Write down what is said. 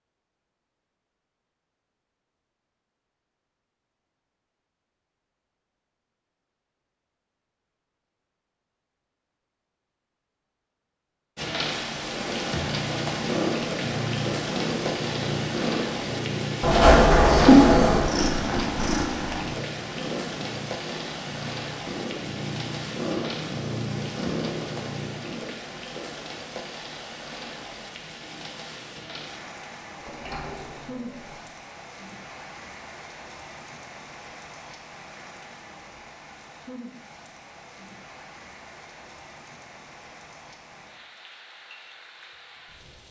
(no speech)